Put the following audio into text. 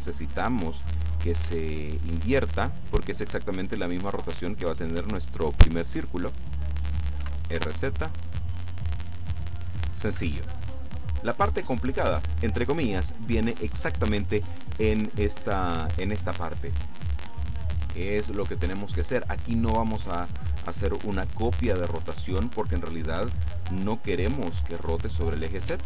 necesitamos que se invierta, porque es exactamente la misma rotación que va a tener nuestro primer círculo. RZ. Sencillo. La parte complicada, entre comillas, viene exactamente en esta parte. Es lo que tenemos que hacer. Aquí no vamos a hacer una copia de rotación, porque en realidad no queremos que rote sobre el eje Z.